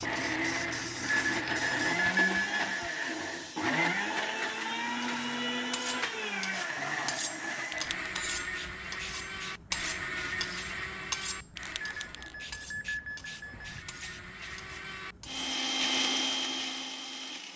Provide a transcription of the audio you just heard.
(no speech)